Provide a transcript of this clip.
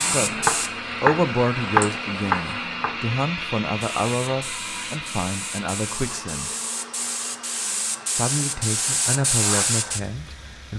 So, overboard he goes again, to hunt for another Ararat and find another quicksand. Suddenly taking Anna Pavlovna's hand